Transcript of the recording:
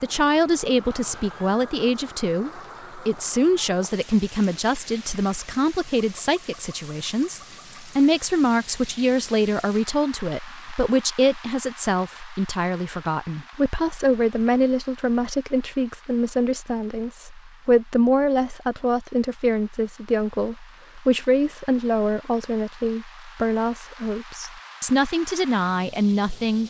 The child is able to speak well at the age of 2. It soon shows that it can become adjusted to the most complicated psychic situations and makes remarks which years later are retold to it, but which it has itself entirely forgotten. We pass over the many little dramatic intrigues and misunderstandings, with the more or less adroit interferences of the uncle, which raise and lower alternately Bernard's hopes. There's nothing to deny and nothing